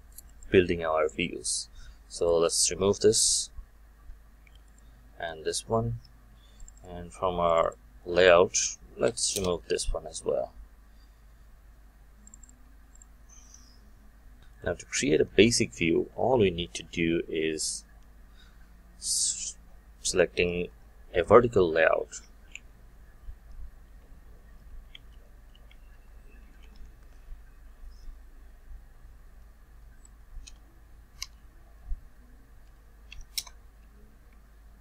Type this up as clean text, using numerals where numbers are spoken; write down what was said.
building our views. So let's remove this and this one, and from our layout let's remove this one as well. Now to create a basic view, all we need to do is selecting a vertical layout,